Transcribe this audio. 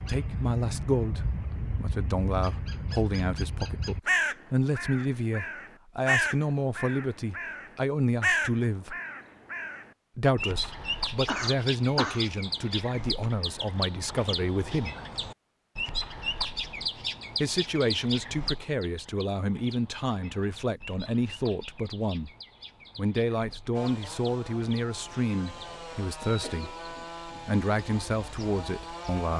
"Take my last gold," muttered Danglars, holding out his pocketbook, "and let me live here. I ask no more for liberty. I only ask to live." "Doubtless, but there is no occasion to divide the honors of my discovery with him." His situation was too precarious to allow him even time to reflect on any thought but one. When daylight dawned, he saw that he was near a stream. He was thirsty, and dragged himself towards it. Danglars